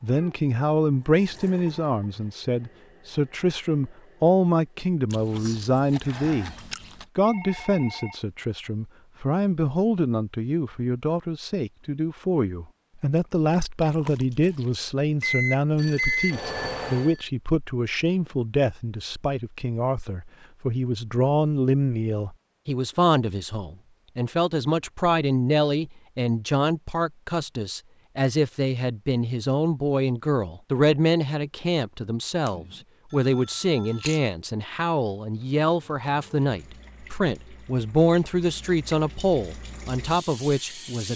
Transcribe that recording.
Then King Howel embraced him in his arms, and said, Sir Tristram, all my kingdom I will resign to thee. God defend, said Sir Tristram, for I am beholden unto you for your daughter's sake to do for you. And at the last battle that he did was slain Sir Nanaune le Petite, the which he put to a shameful death in despite of King Arthur, for he was drawn limb-meal. He was fond of his home, and felt as much pride in Nelly and John Parke Custis as if they had been his own boy and girl. The red men had a camp to themselves, where they would sing and dance and howl and yell for half the night. Trent was borne through the streets on a pole, on top of which was a